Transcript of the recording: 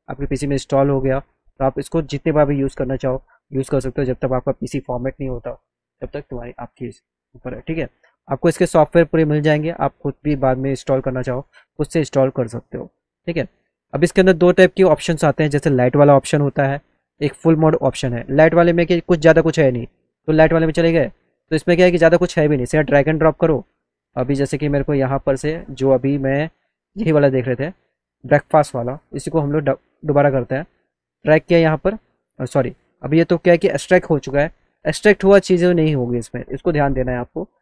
आपके पीसी में इंस्टॉल हो गया तो आप इसको जितने बार भी यूज़ करना चाहो यूज़ कर सकते हो, जब तक आपका पीसी फॉर्मेट नहीं होता तब तक तुम्हारी आपकी ऊपर है। ठीक है, आपको इसके सॉफ्टवेयर पूरे मिल जाएंगे, आप खुद भी बाद में इंस्टॉल करना चाहो खुद से इंस्टॉल कर सकते हो। ठीक है, अब इसके अंदर 2 टाइप के ऑप्शंस आते हैं, जैसे लाइट वाला ऑप्शन होता है, एक फुल मोड ऑप्शन है। लाइट वाले में कि कुछ ज़्यादा कुछ है नहीं, तो लाइट वाले में चले गए तो इसमें क्या है कि ज़्यादा कुछ है भी नहीं, सिर्फ ड्रैग एंड ड्रॉप करो। अभी जैसे कि मेरे को यहाँ पर से जो अभी मैं यही वाला देख रहे थे ब्रेकफास्ट वाला, इसी को हम लोग दोबारा करते हैं। ट्रैक किया यहाँ पर, सॉरी अभी ये तो क्या है कि एक्सट्रैक्ट हो चुका है, एक्सट्रैक्ट हुआ चीज़ें नहीं होगी इसमें, इसको ध्यान देना है आपको।